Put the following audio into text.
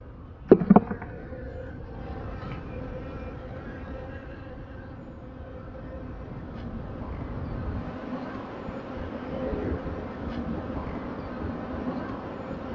(no speech)